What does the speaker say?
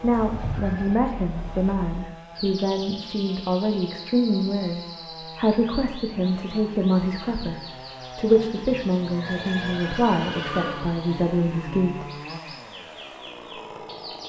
Now, when he met him, the man, who then seemed already extremely weary, had requested him to take him on his crupper, to which the fishmonger had made no reply except by redoubling his gait.